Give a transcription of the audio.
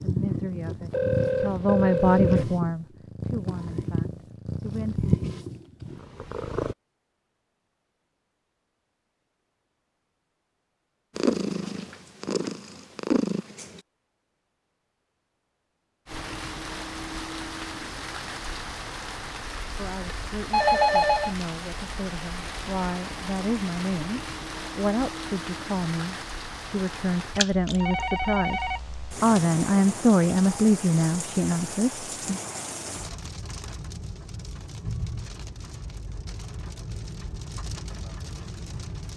the misery of it, although my body was warm, too warm in fact. The wind ceased. For I was greatly perplexed to know what to say to her. Why, that is my name. What else did you call me? She returned, evidently with surprise. Ah, then, I am sorry, I must leave you now, she answered.